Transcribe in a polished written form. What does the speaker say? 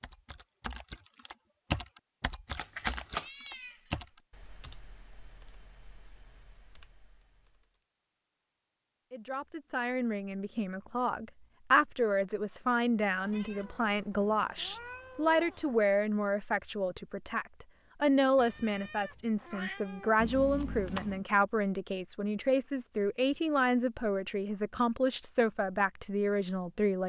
It dropped its iron ring and became a clog. Afterwards it was fined down into the pliant galosh, lighter to wear and more effectual to protect, a no less manifest instance of gradual improvement than Cowper indicates when he traces through 80 lines of poetry his accomplished sofa back to the original 3 layers.